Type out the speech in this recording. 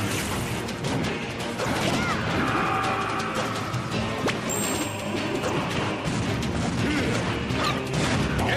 (no speech)